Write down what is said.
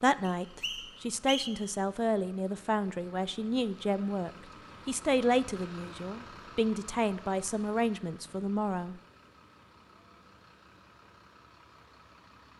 That night, she stationed herself early near the foundry where she knew Jem worked. He stayed later than usual, being detained by some arrangements for the morrow.